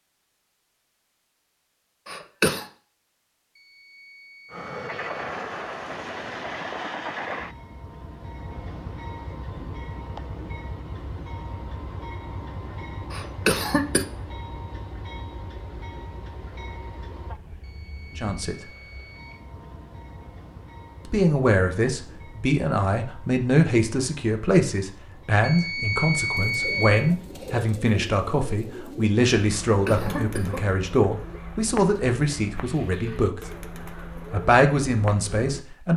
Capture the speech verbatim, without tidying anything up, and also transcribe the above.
Chancet. Being aware of this, B and I made no haste to secure places, and, in consequence, when, having finished our coffee, we leisurely strolled up and opened the carriage door, we saw that every seat was already booked. A bag was in one space, and